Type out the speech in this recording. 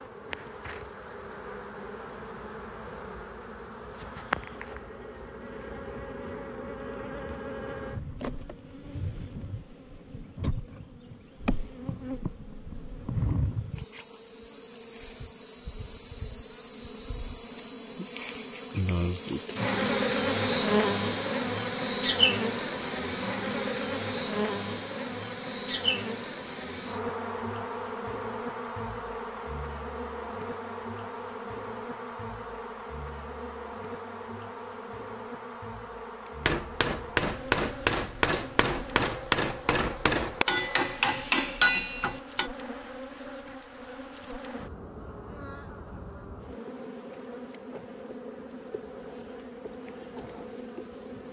(no speech)